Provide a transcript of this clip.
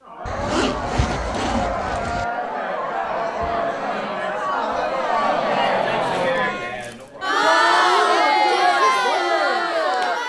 (no speech)